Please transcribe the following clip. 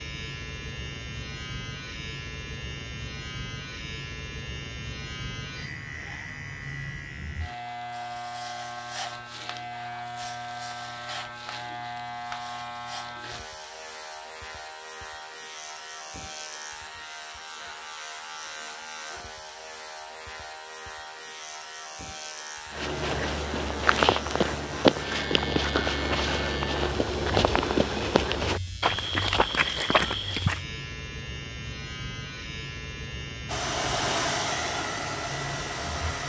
(no speech)